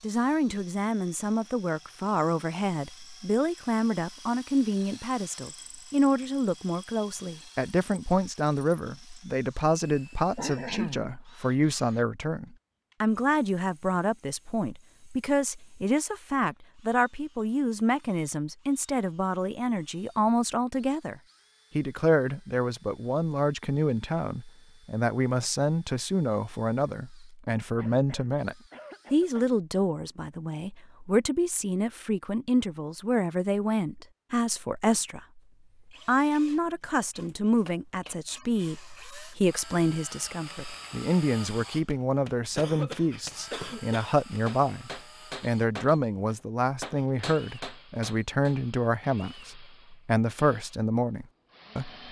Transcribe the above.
Desiring to examine some of the work far overhead, Billy clambered up on a convenient pedestal in order to look more closely. At different points down the river, they deposited pots of chicha for use on their return. I'm glad you have brought up this point, because it is a fact that our people use mechanisms instead of bodily energy almost altogether. He declared there was but one large canoe in town, and that we must send to Suno for another, and for men to man it. These little doors, by the way, were to be seen at frequent intervals wherever they went. As for Estra, I am not accustomed to moving at such speed. He explained his discomfort. The Indians were keeping one of their 7 feasts in a hut nearby, and their drumming was the last thing we heard as we turned into our hammocks, and the first in the morning.